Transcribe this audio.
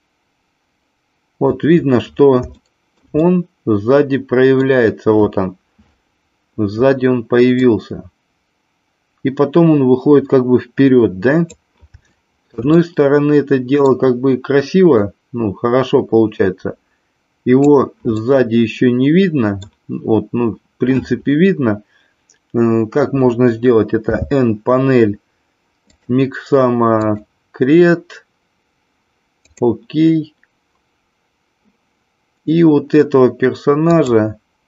Вот видно, что он сзади проявляется. Вот он. Сзади он появился. И потом он выходит как бы вперед, да? С одной стороны, это дело как бы красиво, ну, хорошо получается. Его сзади еще не видно. Вот, ну, в принципе, видно. Как можно сделать это? N-панель. Mixama Create. Окей. И вот этого персонажа